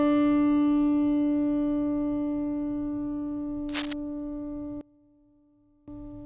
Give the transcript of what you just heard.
(no speech)